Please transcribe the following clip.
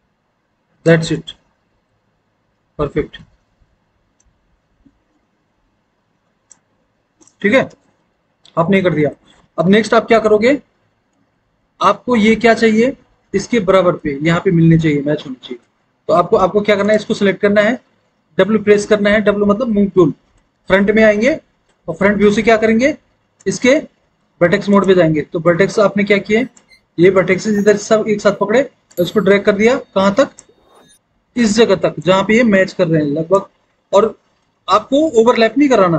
That's it. Perfect, ठीक है, आपने कर दिया। अब नेक्स्ट आप क्या करोगे, आपको ये क्या चाहिए, इसके बराबर पे यहाँ पे मिलने चाहिए, मैच होने चाहिए। तो आपको क्या करना है, इसको सिलेक्ट करना है, W प्रेस करना है, W मतलब मूव टूल, फ्रंट में आएंगे और फ्रंट व्यू से क्या करेंगे, इसके वर्टेक्स मोड पे जाएंगे। तो वर्टेक्स आपने क्या किए, ये वर्टेक्स इधर सब एक साथ पकड़े, इसको ड्रैग कर दिया कहाँ तक, इस जगह तक जहां पे ये मैच कर रहे हैं लगभग। और आपको ओवरलैप नहीं कराना,